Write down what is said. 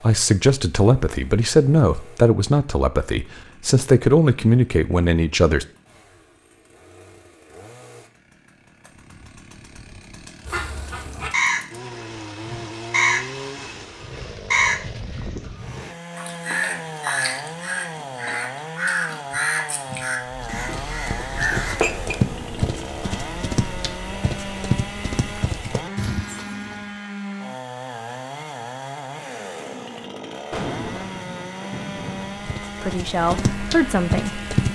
I suggested telepathy, but he said no, that it was not telepathy, since they could only communicate when in each other's... Pretty shell. Heard something.